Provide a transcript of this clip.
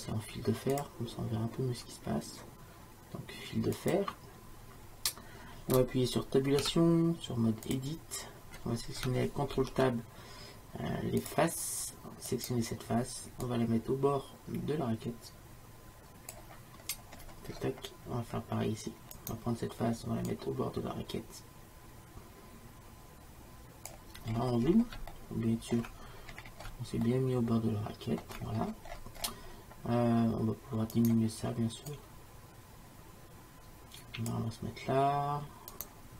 C'est un fil de fer, comme ça on verra un peu mieux ce qui se passe. Donc fil de fer. On va appuyer sur tabulation, sur mode edit. On va sélectionner avec CTRL Tab les faces. On va sélectionner cette face. On va la mettre au bord de la raquette. Tac tac. On va faire pareil ici. On va prendre cette face, on va la mettre au bord de la raquette. Et là on zoom. Bien sûr, on s'est bien mis au bord de la raquette. Voilà. On va pouvoir diminuer ça bien sûr. Là, on va se mettre là.